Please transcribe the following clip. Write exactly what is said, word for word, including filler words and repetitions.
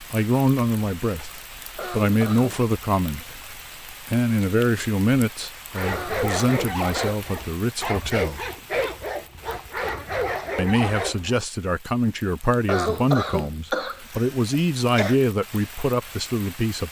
I groaned under my breath, but I made no further comment, and in a very few minutes I presented myself at the Ritz Hotel. I may have suggested our coming to your party as the Bundercombes, but it was Eve's idea that we put up this little piece of